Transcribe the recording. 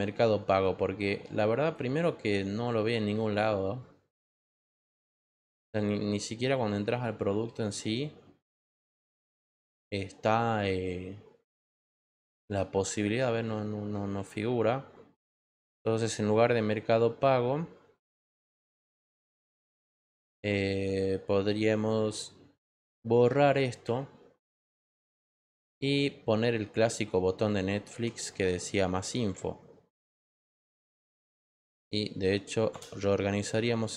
Mercado Pago, porque la verdad primero que no lo vi en ningún lado. O sea, ni siquiera cuando entras al producto en sí está la posibilidad, a ver, no figura. Entonces en lugar de Mercado Pago podríamos borrar esto y poner el clásico botón de Netflix que decía más info. Y de hecho reorganizaríamos